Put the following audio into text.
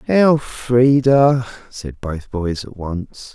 "Elfrida," said both boys at once.